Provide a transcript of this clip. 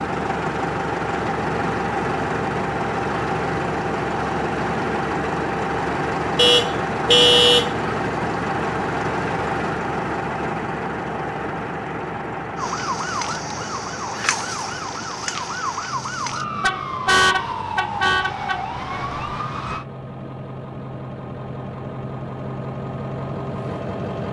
(no speech)